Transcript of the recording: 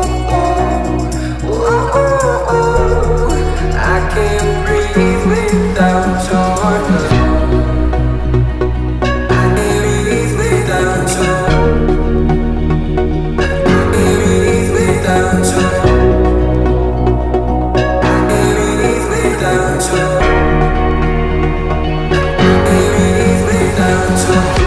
(no speech)